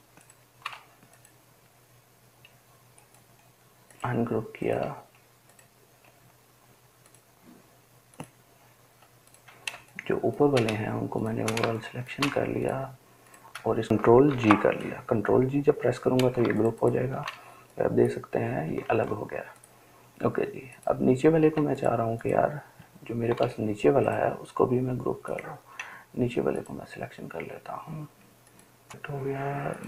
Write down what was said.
Ungroup किया, जो ऊपर वाले हैं उनको मैंने ओवरऑल सिलेक्शन कर लिया और इस कंट्रोल जी कर लिया। कंट्रोल जी जब प्रेस करूँगा तो ये ग्रुप हो जाएगा। तो आप देख सकते हैं ये अलग हो गया। ओके जी, अब नीचे वाले को मैं चाह रहा हूँ कि यार जो मेरे पास नीचे वाला है उसको भी मैं ग्रुप कर रहा हूँ। नीचे वाले को मैं सिलेक्शन कर लेता हूँ। तो हो गया,